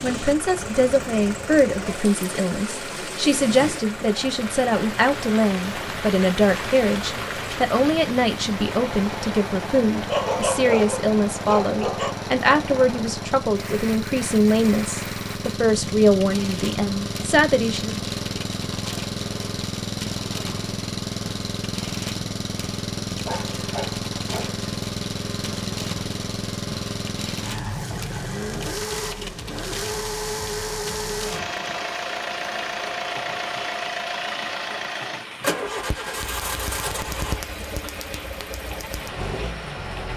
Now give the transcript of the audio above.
When Princess Desirée heard of the prince's illness, she suggested that she should set out without delay, but in a dark carriage, that only at night should be opened to give her food. A serious illness followed, and afterward he was troubled with an increasing lameness, the first real warning of the end. Sad that he should...